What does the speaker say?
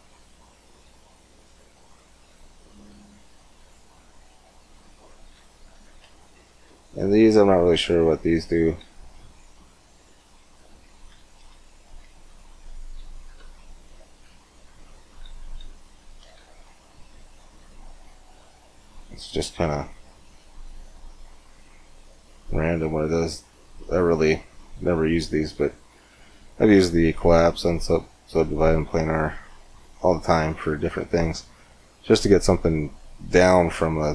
And these, I'm not really sure what these do. It's just kind of random what it does. I really never used these, but I've used the collapse and subdivide and planar all the time for different things, just to get something down from a